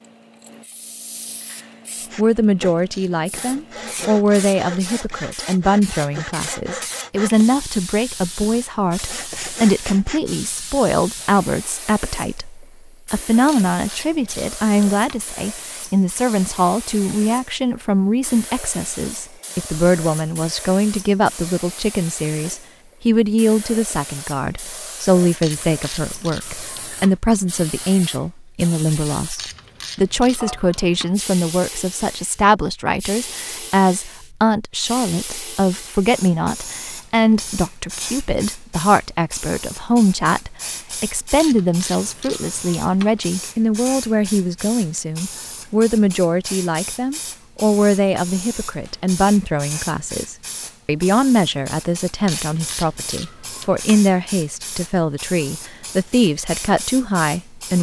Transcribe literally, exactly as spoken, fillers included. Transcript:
Were the majority like them, or were they of the hypocrite and bun-throwing classes? It was enough to break a boy's heart, and it completely spoiled Albert's appetite. A phenomenon attributed, I am glad to say, in the servants' hall to reaction from recent excesses. If the bird woman was going to give up the little chicken series, he would yield to the second guard, solely for the sake of her work, and the presence of the angel in the Limberlost. The choicest quotations from the works of such established writers as Aunt Charlotte of Forget-Me-Not and Doctor Cupid, the heart expert of home chat, expended themselves fruitlessly on Reggie. In the world where he was going soon, were the majority like them, or were they of the hypocrite and bun-throwing classes? Beyond measure at this attempt on his property, for in their haste to fell the tree, the thieves had cut too high